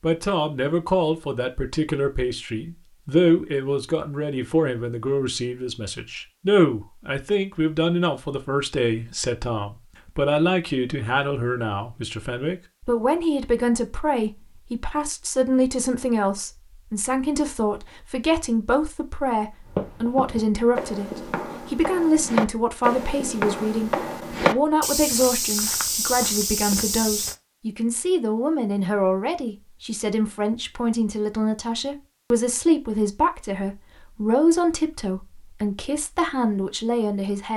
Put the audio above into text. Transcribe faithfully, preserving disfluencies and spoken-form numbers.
But Tom never called for that particular pastry, though it was gotten ready for him when the girl received his message. "No, I think we've done enough for the first day," said Tom. "But I'd like you to handle her now, Mister Fenwick." But when he had begun to pray, he passed suddenly to something else, and sank into thought, forgetting both the prayer and what had interrupted it. He began listening to what Father Pacey was reading. Worn out with exhaustion, he gradually began to doze. "You can see the woman in her already," she said in French, pointing to little Natasha, who was asleep with his back to her, rose on tiptoe, and kissed the hand which lay under his head.